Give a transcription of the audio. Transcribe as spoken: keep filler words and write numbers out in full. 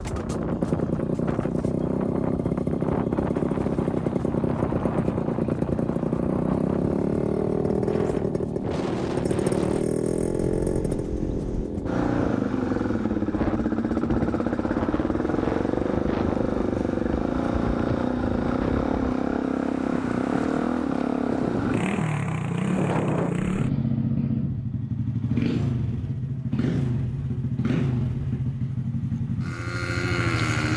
(no speech)